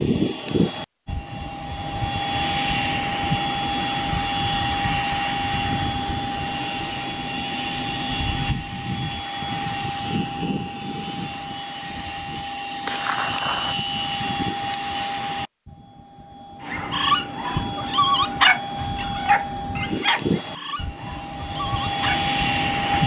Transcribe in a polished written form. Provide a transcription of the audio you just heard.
(no speech)